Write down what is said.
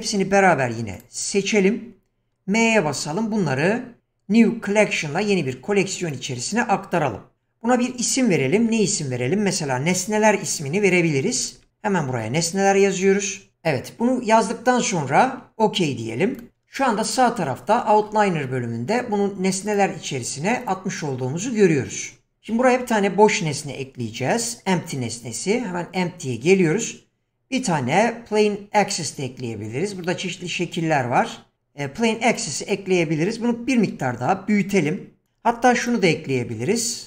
hepsini beraber yine seçelim. M'ye basalım. Bunları New Collection'la yeni bir koleksiyon içerisine aktaralım. Buna bir isim verelim. Ne isim verelim? Mesela nesneler ismini verebiliriz. Hemen buraya nesneler yazıyoruz. Evet, bunu yazdıktan sonra OK diyelim. Şu anda sağ tarafta Outliner bölümünde bunun nesneler içerisine atmış olduğumuzu görüyoruz. Şimdi buraya bir tane boş nesne ekleyeceğiz. Empty nesnesi. Hemen Empty'ye geliyoruz. Bir tane Plain Axis de ekleyebiliriz. Burada çeşitli şekiller var. Plain Axis'i ekleyebiliriz. Bunu bir miktar daha büyütelim. Hatta şunu da ekleyebiliriz.